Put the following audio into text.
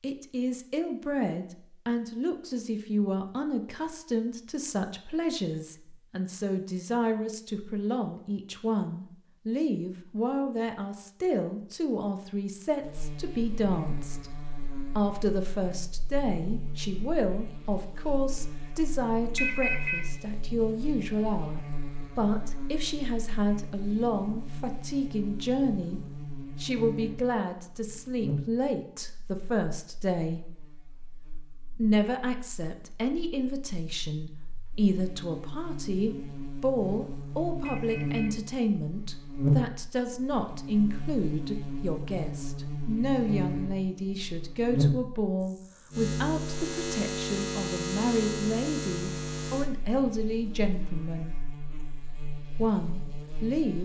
It is ill-bred and looks as if you are unaccustomed to such pleasures, and so desirous to prolong each one. Leave while there are still 2 or 3 sets to be danced. After the first day, she will, of course, desire to breakfast at your usual hour. But if she has had a long, fatiguing journey, she will be glad to sleep late the first day. Never accept any invitation, either to a party, ball, or public entertainment that does not include your guest. No young lady should go to a ball without the protection of a married lady or an elderly gentleman. 1. Leave